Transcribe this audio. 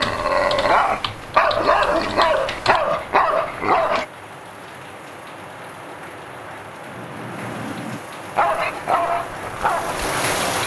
(no speech)